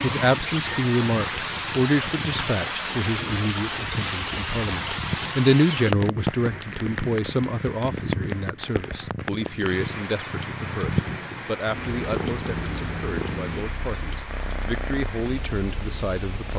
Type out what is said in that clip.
his absence being remarked, orders were dispatched for his immediate attendance in Parliament, and a new general was directed to employ some other officer in that service, equally furious and desperate with the first. But after the utmost efforts of courage by both parties, victory wholly turned to the side of the